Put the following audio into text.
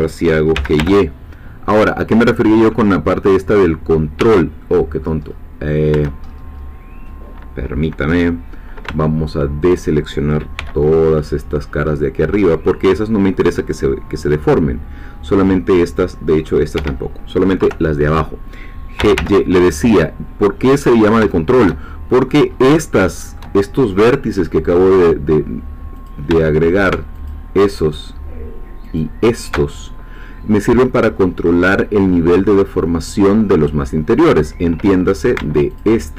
si hago que Y. Ahora, ¿a qué me refería yo con la parte esta del control? Oh, qué tonto. Permítame. Vamos a deseleccionar todas estas caras de aquí arriba, porque esas no me interesa que se deformen. Solamente estas, de hecho estas tampoco. Solamente las de abajo. Le decía, ¿por qué se llama de control? Porque estos vértices que acabo de agregar, esos y estos, me sirven para controlar el nivel de deformación de los más interiores, entiéndase de este